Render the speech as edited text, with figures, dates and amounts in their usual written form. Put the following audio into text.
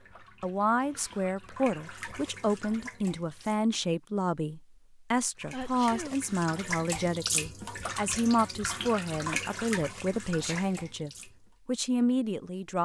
A wide square portal which opened into a fan-shaped lobby. Astra paused and smiled apologetically as he mopped his forehead and upper lip with a paper handkerchief, which he immediately dropped